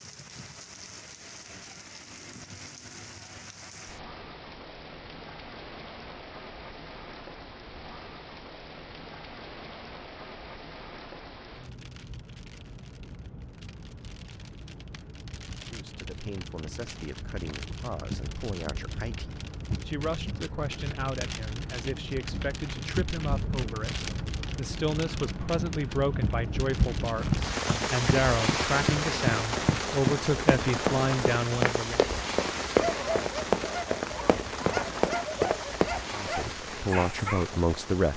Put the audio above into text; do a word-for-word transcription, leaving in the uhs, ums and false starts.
Painful necessity of cutting your paws and pulling out your eye teeth. She rushed the question out at him as if she expected to trip him up over it. The stillness was presently broken by joyful barks, and Darrow, tracking the sound, overtook Effie flying down one of the lanes. Pull out your boat amongst the wreck.